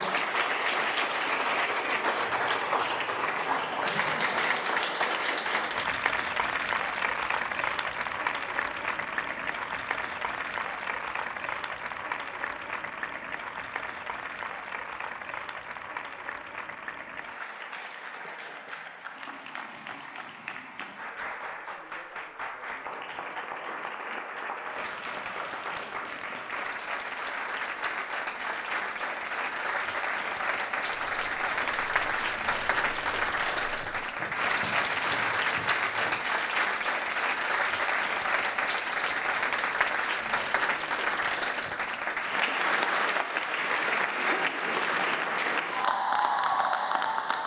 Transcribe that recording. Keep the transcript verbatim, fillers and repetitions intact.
(no speech)